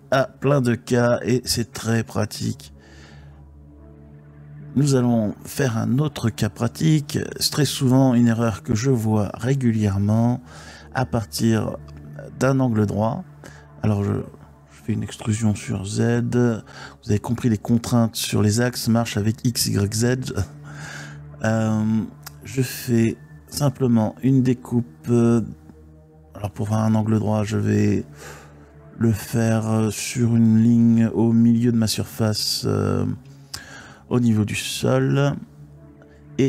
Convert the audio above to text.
à plein de cas et c'est très pratique. Nous allons faire un autre cas pratique. C'est très souvent une erreur que je vois régulièrement à partir d'un angle droit. Alors je fais une extrusion sur Z. Vous avez compris, les contraintes sur les axes marchent avec X, Y, Z. Je fais simplement une découpe. Alors pour faire un angle droit, je vais le faire sur une ligne au milieu de ma surface au niveau du sol. Et